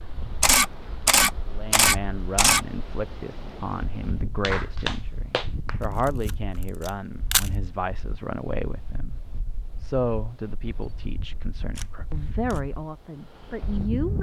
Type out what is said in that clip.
The lame man run inflicteth upon him the greatest injury, for hardly can he run when his vices run away with him. So do the people teach concerning crooks. Very often. But you